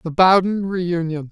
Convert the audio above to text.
The Bowden Reunion.